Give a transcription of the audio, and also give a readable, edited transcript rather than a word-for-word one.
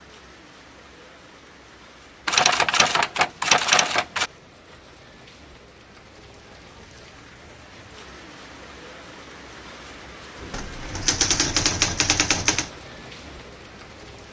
(no speech)